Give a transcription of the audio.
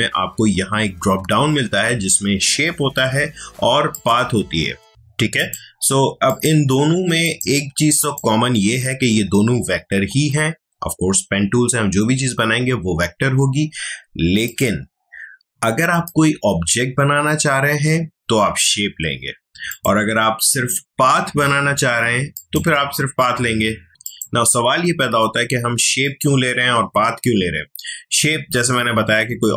आपको यहाँ एक ड्रॉप डाउन मिलता है जिसमें शेप होता है और पाथ होती है, ठीक है। सो अब इन दोनों में एक चीज तो कॉमन ये है कि ये दोनों वेक्टर ही हैं। ऑफ कोर्स पेन टूल से हम जो भी चीज बनाएंगे वो वेक्टर होगी, लेकिन अगर आप कोई ऑब्जेक्ट बनाना चाह रहे हैं तो आप शेप लेंगे, और अगर आप सिर्फ पाथ बनाना चाह रहे हैं तो फिर आप सिर्फ पाथ लेंगे। ना सवाल ये पैदा होता है कि हम शेप क्यों ले रहे हैं और पाथ क्यों ले रहे हैं। शेप जैसे मैंने बताया कि कोई